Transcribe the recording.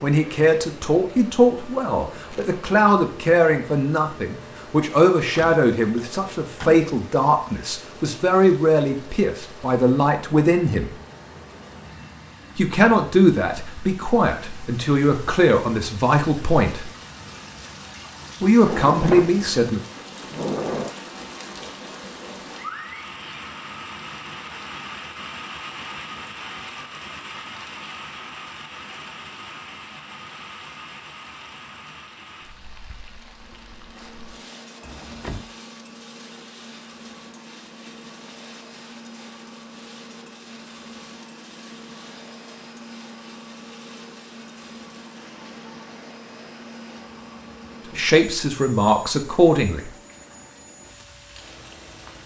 When he cared to talk, he talked well, but the cloud of caring for nothing, which overshadowed him with such a fatal darkness, was very rarely pierced by the light within him. You cannot do that. Be quiet until you are clear on this vital point. "Will you accompany me?" said shapes his remarks accordingly.